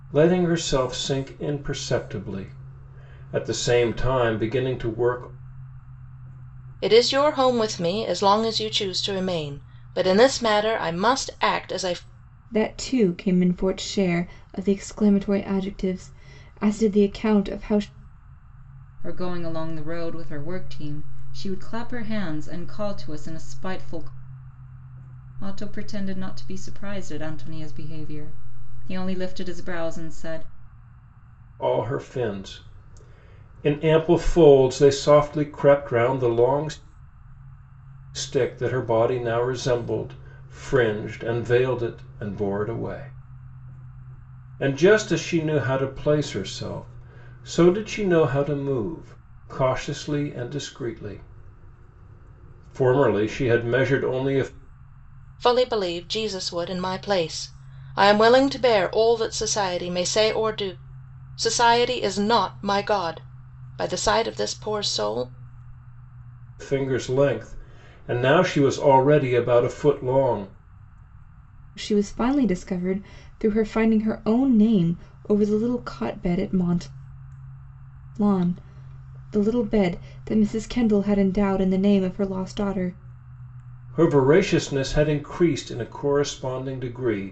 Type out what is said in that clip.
letting herself sink imperceptibly, at the same time beginning to work. It is your home with me as long as you choose to remain, but in this matter I must act as I... That, too, came in for its share of the exclamatory adjectives, as did the account of how... Or going along the road with her work team, she would clap her hands and call to us in a spiteful... Otto pretended not to be surprised at Antonia's behavior. He only lifted his brows and said, all her fins. In ample folds they softly crept round the long stick that her body now resembled, fringed and veiled it, and bore it away. And just as she knew how to place herself, so did she know how to move, cautiously and discreetly. Formerly she had measured only a... Fully believed Jesus would in my place. I am willing to bear all that society may say or do. Society is not my God. By the side of this poor soul... Finger's length, and now she was already about a foot long. She was finally discovered through her finding her own name over the little cot bed at Mont Lawn, the little bed that Mrs. Kendall had endowed in the name of her lost daughter. Her voraciousness had increased in a corresponding degree,